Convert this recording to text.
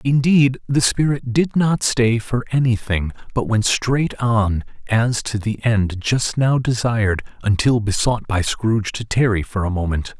Indeed, the Spirit did not stay for anything, but went straight on, as to the end just now desired, until besought by Scrooge to tarry for a moment.